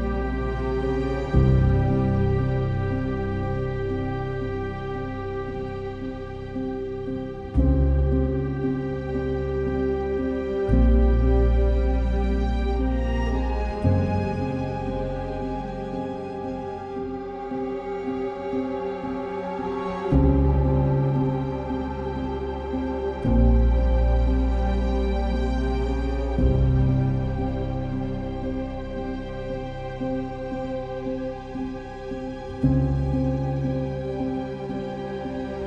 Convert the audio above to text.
(no speech)